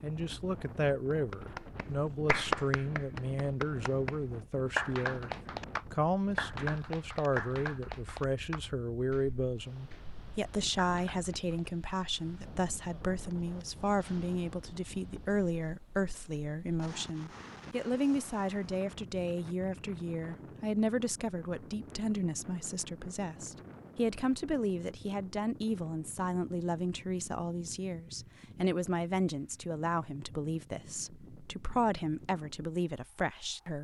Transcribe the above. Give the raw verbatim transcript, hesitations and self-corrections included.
And just look at that river, noblest stream that meanders over the thirsty earth, calmest, gentlest artery that refreshes her weary bosom. Yet the shy, hesitating compassion that thus had birth in me was far from being able to defeat the earlier, earthlier emotion. Yet living beside her day after day, year after year, I had never discovered what deep tenderness my sister possessed. He had come to believe that he had done evil in silently loving Teresa all these years, and it was my vengeance to allow him to believe this, to prod him ever to believe it afresh. Her